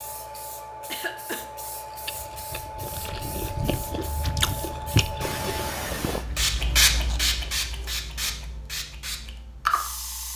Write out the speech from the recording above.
(no speech)